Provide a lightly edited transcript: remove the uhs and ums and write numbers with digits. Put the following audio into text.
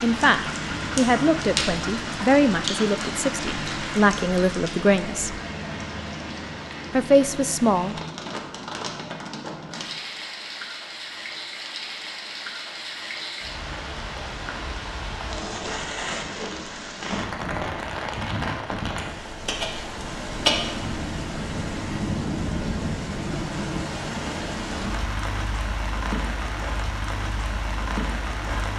In fact, he had looked at 20 very much as he looked at 60, lacking a little of the grayness. Her face was small,